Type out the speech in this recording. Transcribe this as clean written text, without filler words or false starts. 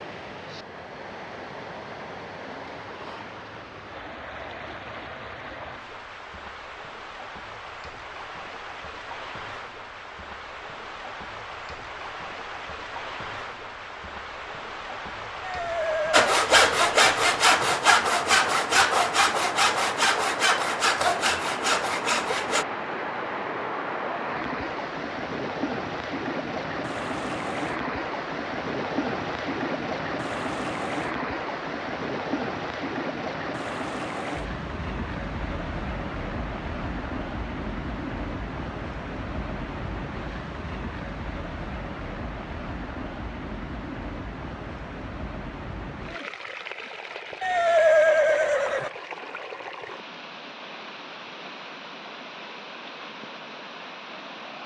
(no speech)